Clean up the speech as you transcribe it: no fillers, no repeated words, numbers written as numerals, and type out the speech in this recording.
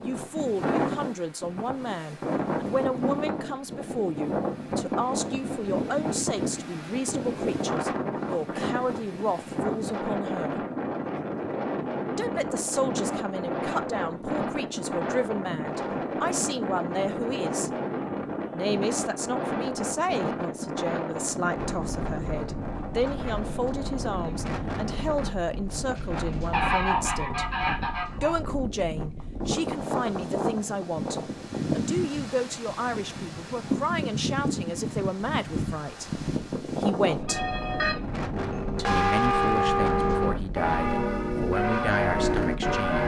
You fool you hundreds on one man, and when a woman comes before you to ask you for your own sakes to be reasonable creatures, your cowardly wrath falls upon her. Don't let the soldiers come in and cut down poor creatures who are driven mad. I seen one there who is. Nay, miss, that's not for me to say, answered Jane with a slight toss of her head. Then he unfolded his arms and held her encircled in one for an instant. Go and call Jane. She can find me the things I want. And do you go to your Irish people who are crying and shouting as if they were mad with fright. He went. To me many foolish things before he died, for when we die our stomachs change.